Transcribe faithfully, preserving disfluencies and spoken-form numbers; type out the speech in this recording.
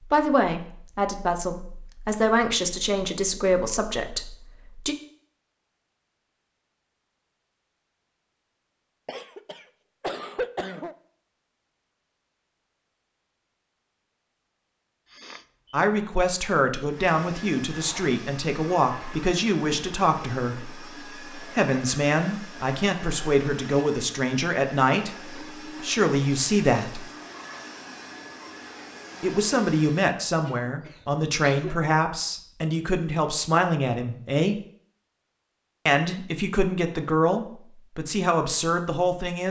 By the way," added Basil, as though anxious to change a disagreeable subject, "do I request her to go down with you to the street and take a walk, because you wish to talk to her. Heavens, man, I can't persuade her to go with a stranger at night. Surely you see that. It was somebody you met somewhere, on the train perhaps, and you couldn't help smiling at him, eh? And if you couldn't get the girl, but see how absurd the whole thing is?